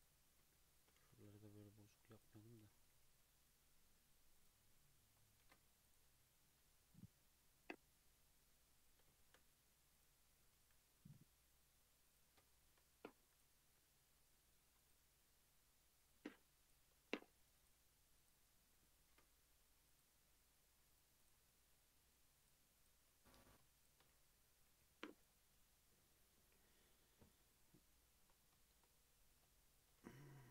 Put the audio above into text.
Şuraları da böyle bozuk yapmayalım da.